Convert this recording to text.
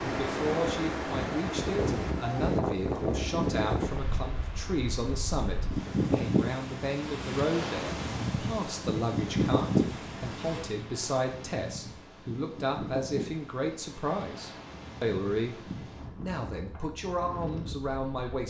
Before she quite reached it, another vehicle shot out from a clump of trees on the summit, came round the bend of the road there, passed the luggage cart, and halted beside Tess, who looked up as if in great surprise. "Raillery! Now then, put your arms round my waist.